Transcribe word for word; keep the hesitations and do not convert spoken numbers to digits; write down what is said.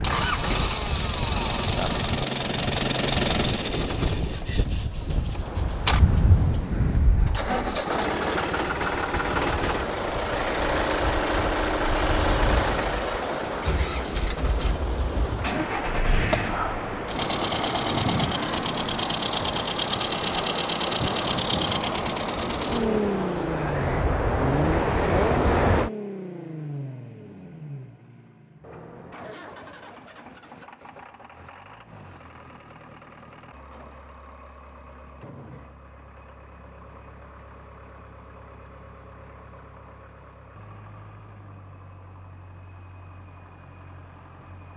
(no speech)